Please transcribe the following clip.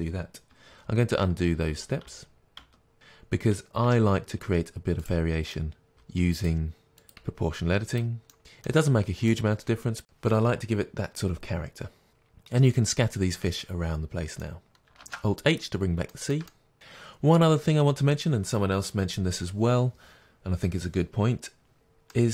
do that. I'm going to undo those steps because I like to create a bit of variation using proportional editing. It doesn't make a huge amount of difference, but I like to give it that sort of character. And you can scatter these fish around the place now. Alt-H to bring back the sea. One other thing I want to mention, and someone else mentioned this as well, and I think it's a good point,